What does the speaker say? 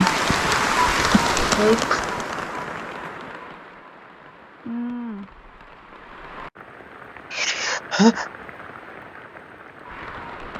(no speech)